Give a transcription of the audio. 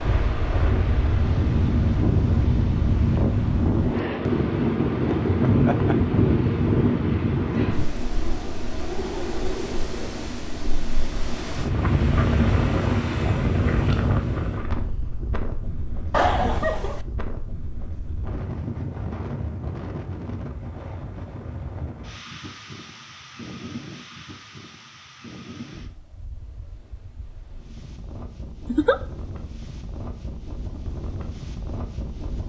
(no speech)